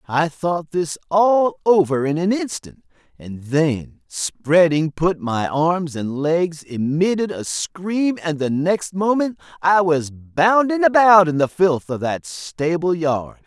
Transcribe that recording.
I thought this all over in an instant, and then, spreading put my arms and legs, emitted a scream, and the next moment I was bounding about in the filth of that stable yard.